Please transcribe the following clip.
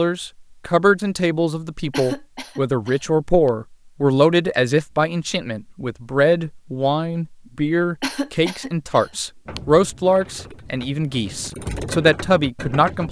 cupboards and tables of the people, whether rich or poor, were loaded as if by enchantment with bread, wine, beer, cakes and tarts, roast larks, and even geese, so that Tubby could not complain